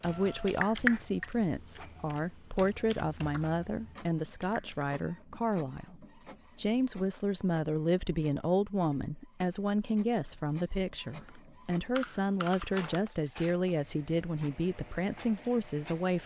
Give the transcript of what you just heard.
of which we often see prints, are Portrait of My Mother and the Scotch writer Carlyle. James Whistler's mother lived to be an old woman, as one can guess from the picture, and her son loved her just as dearly as he did when he beat the prancing horses away